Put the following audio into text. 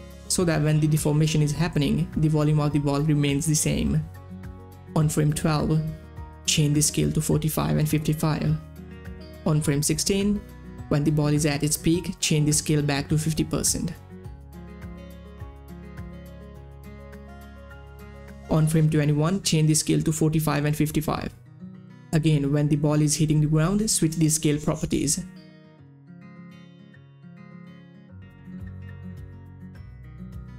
so that when the deformation is happening, the volume of the ball remains the same. On frame 12, change the scale to 45 and 55. On frame 16, when the ball is at its peak, change the scale back to 50%. On frame 21, change the scale to 45 and 55. Again, when the ball is hitting the ground, switch the scale properties.